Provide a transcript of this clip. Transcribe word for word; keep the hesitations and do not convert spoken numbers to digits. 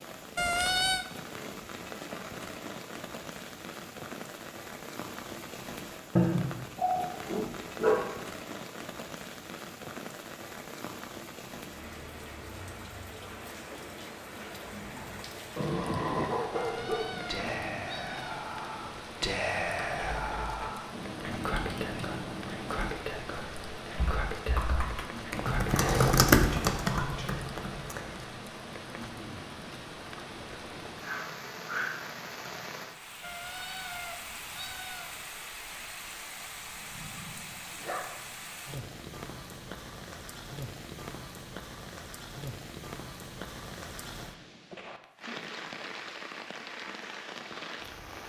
(no speech)